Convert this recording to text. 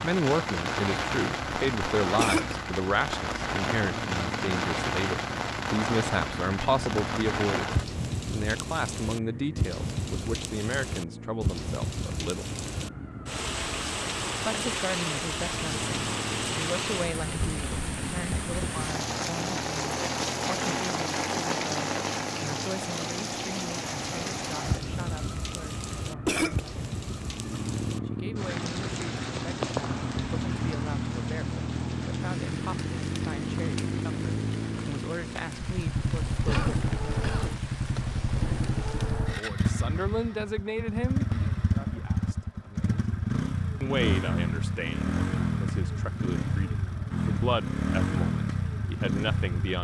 Men and workmen, it is true, paid with their lives for the rashness inherent in these dangerous labor. These mishaps are impossible to be avoided, and they are classed among the details with which the Americans trouble themselves but little. Francis Garden was his best medicine. He worked away like a bee, preparing his little farm, sowing his seeds, walking through the and rejoicing over each green leaf and tender stalk that shot up and flourished in the warm. She gave away one of the trees to the beggar child, hoping to be allowed to go barefoot, but found it impossible to find charity and comfort, and was ordered to ask leave before she closed her. Lord Sunderland designated him? He asked. Wade, I understand, was his truculent greeting. For blood, at the moment, he had nothing beyond